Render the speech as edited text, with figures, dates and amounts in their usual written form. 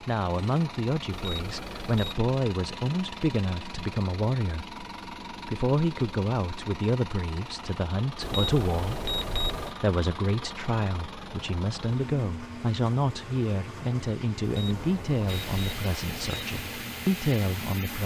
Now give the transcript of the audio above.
Now, among the Ojibways, when a boy was almost big enough to become a warrior, before he could go out with the other braves to the hunt or to war, there was a great trial which he must undergo. I shall not here enter into any detail on the present subject.